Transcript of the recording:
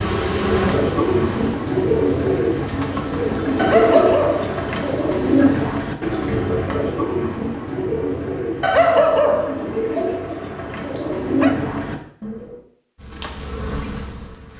(no speech)